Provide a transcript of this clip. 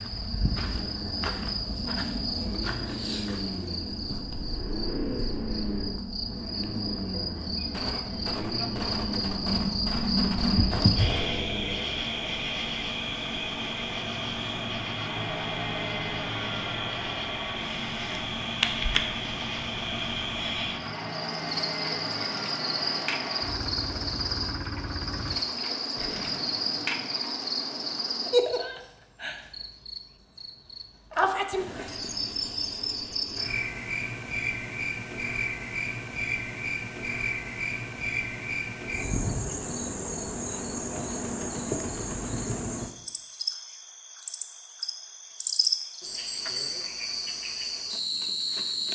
(no speech)